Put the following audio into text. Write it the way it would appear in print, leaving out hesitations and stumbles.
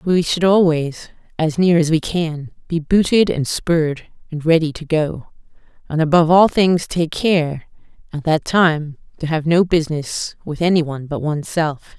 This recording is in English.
We should always, as near as we can, be booted and spurred and ready to go. And above all things take care, at that time, to have no business with anyone but oneself.